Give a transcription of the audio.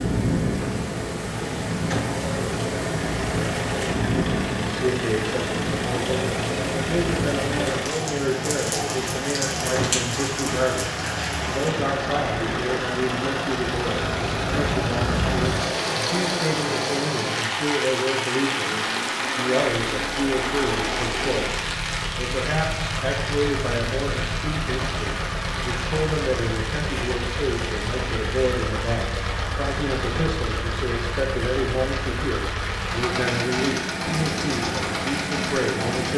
Perhaps actuated by a more acute instinct, which told them that in attempting to escape, they might get aboard in the back. Cocking up the pistols, which they expected every moment to hear, would then release the beast of prey momentarily.